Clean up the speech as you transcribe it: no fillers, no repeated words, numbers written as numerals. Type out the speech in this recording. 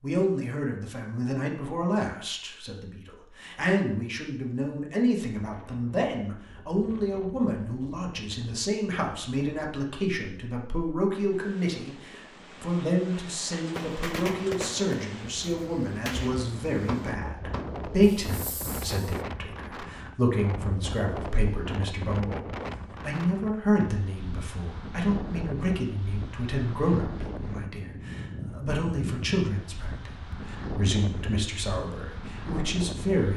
"We only heard of the family the night before last," said the beetle, "and we shouldn't have known anything about them then. Only a woman who lodges in the same house made an application to the parochial committee for them to send a parochial surgeon to see a woman as was very bad." "Baton," said the undertaker, looking from the scrap of paper to Mr. Bumble. "I never heard the name before. I don't mean a regular name to attend grown-up people, my dear, but only for children's practice," resumed Mr. Sowerberry, "which is very